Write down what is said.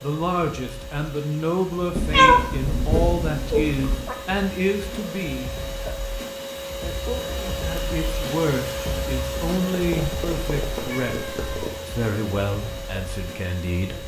the largest and the nobler faith in all that is and is to be, that at its worst is only perfect rest. Very well, answered Candide.